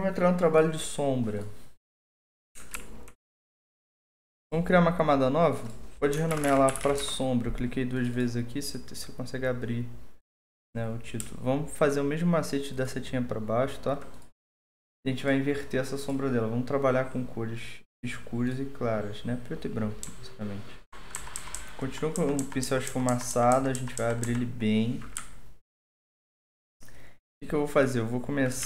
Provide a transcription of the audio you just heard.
Vamos entrar no trabalho de sombra. Vamos criar uma camada nova? Pode renomear lá para sombra. Eu cliquei 2 vezes aqui, você consegue abrir, né, o título. Vamos fazer o mesmo macete da setinha para baixo, tá? A gente vai inverter essa sombra dela. Vamos trabalhar com cores escuras e claras, né? Preto e branco, basicamente. Continua com o pincel esfumaçado. A gente vai abrir ele bem. O que eu vou fazer? Eu vou começar